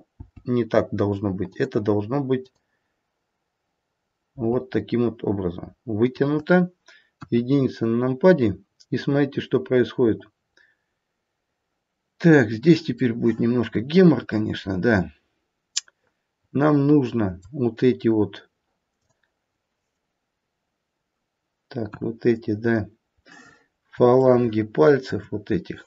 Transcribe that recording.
не так должно быть. Это должно быть вот таким вот образом. Вытянуто. Единица на нампаде. И смотрите, что происходит. Так, здесь теперь будет немножко гемор, конечно, да. Нам нужно вот эти вот. Так, вот эти, да. Фаланги пальцев вот этих.